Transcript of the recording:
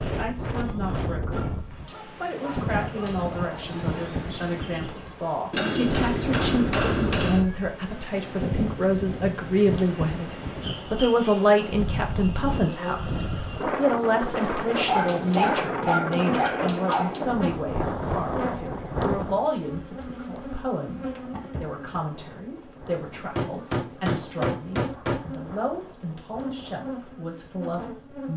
Ice was not a bricker, but it was cracking in all directions under his unexampled paw. She tapped her cheese-curtains again, with her appetite for the pink roses agreeably whetted. But there was a light in Captain Puffin's house. He had a less impressionable nature than Maynard, and was in so many ways far from him. There were volumes to people of poems, there were commentaries, there were travels, and astronomy, and the lowest and tallest shelf was full of